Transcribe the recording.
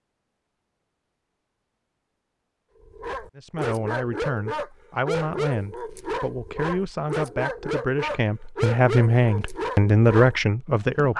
In this meadow, when I return, I will not land, but will carry Usanga back to the British camp and have him hanged, and in the direction of the arrow